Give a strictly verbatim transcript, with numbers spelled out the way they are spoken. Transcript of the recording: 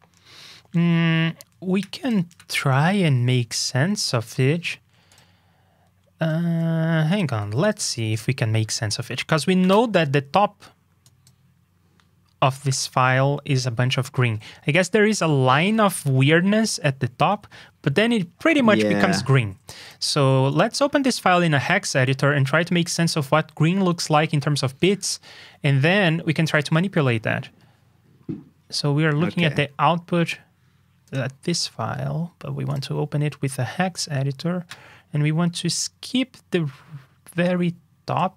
Mm, we can try and make sense of it. Uh, hang on, let's see if we can make sense of it, because we know that the top of this file is a bunch of green. I guess there is a line of weirdness at the top, but then it pretty much yeah. becomes green. So let's open this file in a hex editor and try to make sense of what green looks like in terms of bits, and then we can try to manipulate that. So we are looking okay. at the output at this file, but we want to open it with a hex editor, and we want to skip the very top